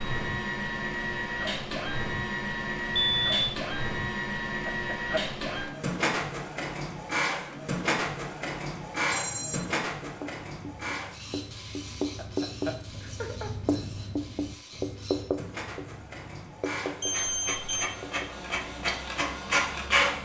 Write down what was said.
(no speech)